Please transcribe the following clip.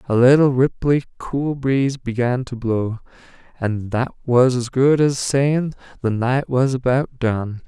A little ripply, cool breeze began to blow, and that was as good as saying the night was about done.